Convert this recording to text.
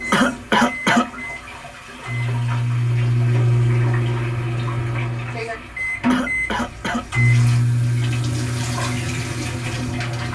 (no speech)